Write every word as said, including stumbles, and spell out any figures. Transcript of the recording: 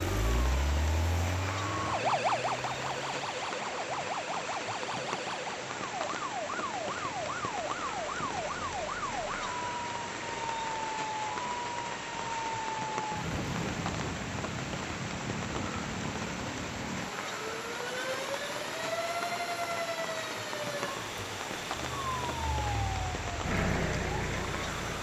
(no speech)